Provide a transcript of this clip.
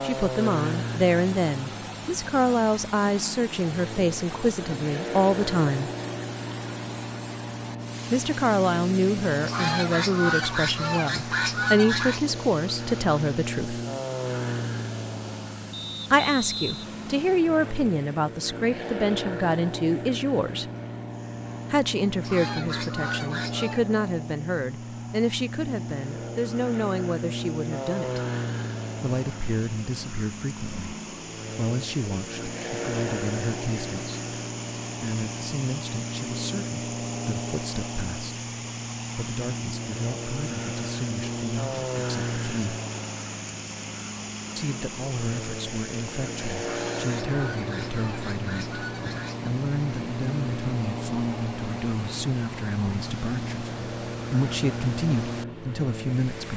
She put them on, there and then, Miss Carlyle's eyes searching her face inquisitively all the time. Mr. Carlyle knew her and her resolute expression well, and he took his course to tell her the truth. "I ask you to hear your opinion about the scrape the bench have got into is yours." Had she interfered for his protection, she could not have been heard, and if she could have been, there's no knowing whether she would have done it. The light appeared and disappeared frequently, while as she watched, it glided in at her casements, and at the same instant she was certain that a footstep passed, but the darkness did not permit her to distinguish any object except the flame. Perceived that all her efforts were ineffectual, she interrogated the terrified aunt, and learned that Madame Montoni had fallen into a doze soon after Emily's departure, in which she had continued until a few minutes before